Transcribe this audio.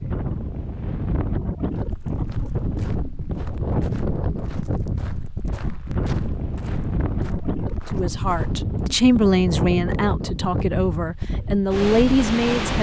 To his heart. Chamberlains ran out to talk it over, and the ladies' maids had